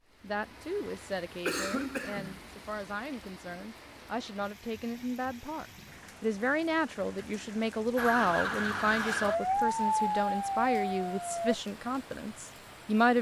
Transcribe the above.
That, too, is set occasionally, and, so far as I am concerned, I should not have taken it in bad part. It is very natural that you should make a little row when you find yourself with persons who don't inspire you with sufficient confidence. You might have